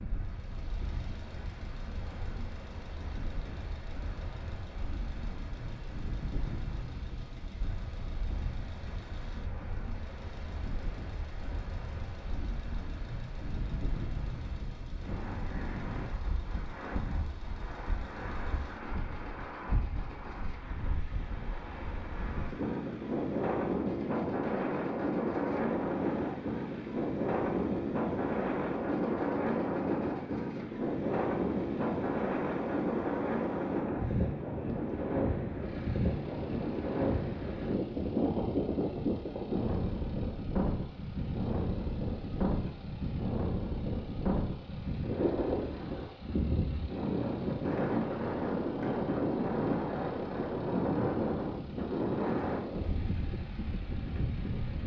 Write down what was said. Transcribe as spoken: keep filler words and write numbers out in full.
(no speech)